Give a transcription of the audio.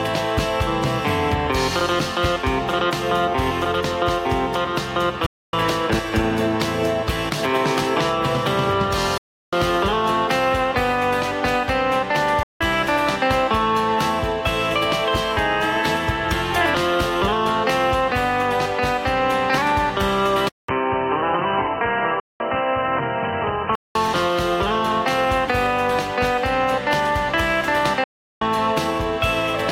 (no speech)